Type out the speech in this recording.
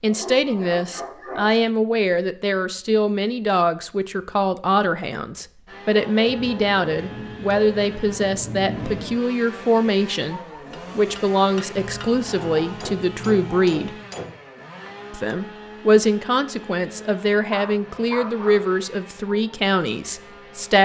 In stating this, I am aware that there are still many dogs which are called Otterhounds, but it may be doubted whether they possess that peculiar formation which belongs exclusively to the true breed. Them was in consequence of their having cleared the rivers of 3 counties,